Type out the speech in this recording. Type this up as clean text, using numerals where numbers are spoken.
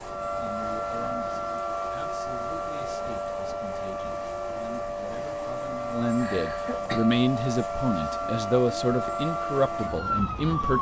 and they were around us. Absolutely escaped this contagion, and whatever Father Madeleine did, remained his opponent as though a sort of incorruptible and imperturbable